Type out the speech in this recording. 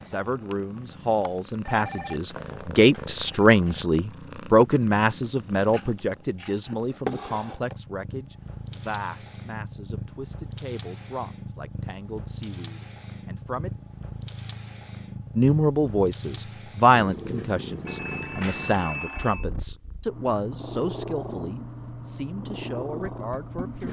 Severed rooms, halls, and passages gaped strangely. Broken masses of metal projected dismally from the complex wreckage. Vast masses of twisted cable dropped like tangled seaweed, and from it innumerable voices, violent concussions, and the sound of trumpets. It was, so skillfully, seemed to show a regard for appearance.